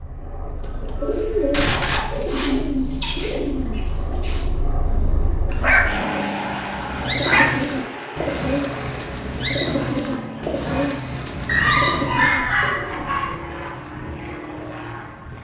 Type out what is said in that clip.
(no speech)